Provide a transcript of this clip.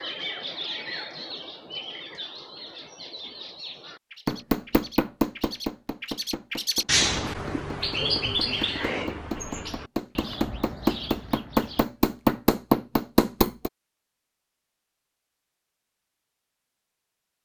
(no speech)